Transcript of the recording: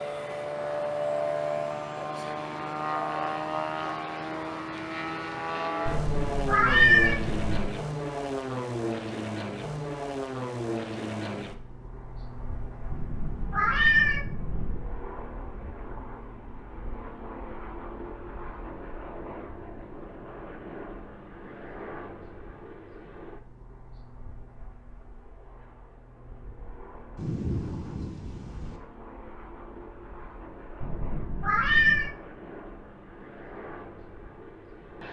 (no speech)